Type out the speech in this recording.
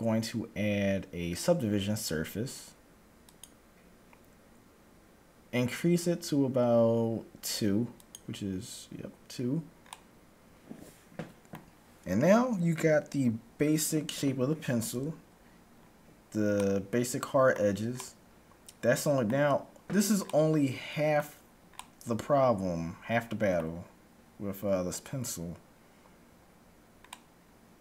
going to add a subdivision surface, increase it to about 2, which is 2. And now you got the basic shape of the pencil, the basic hard edges. That's only, now this is only half the problem, half the battle with this pencil.